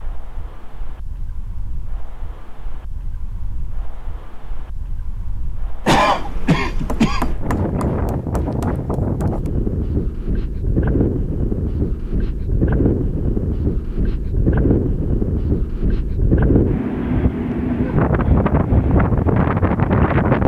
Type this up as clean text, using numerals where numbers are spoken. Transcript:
(no speech)